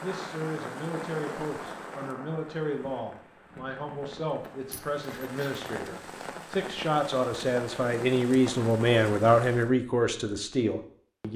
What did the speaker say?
This, sir, is a military post under military law. My humble self, its present administrator. 6 shots ought to satisfy any reasonable man without having recourse to the steel.